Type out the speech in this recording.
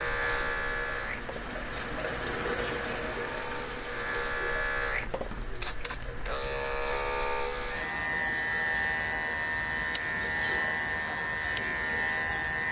(no speech)